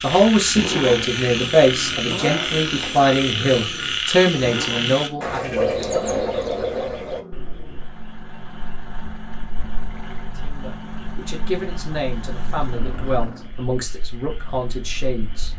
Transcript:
The hall was situated near the base of a gently declining hill, terminating a noble avenue of timber, which had given its name to the family that dwelt amongst its rook-haunted shades.